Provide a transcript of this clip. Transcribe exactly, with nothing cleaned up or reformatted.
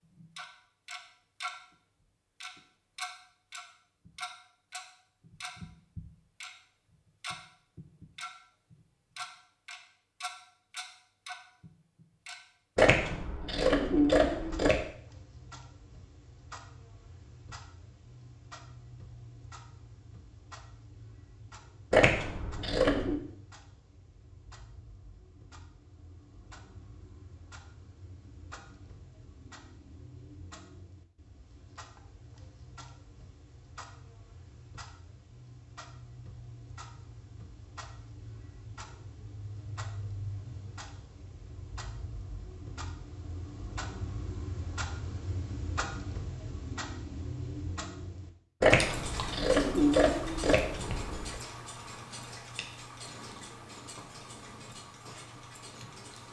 (no speech)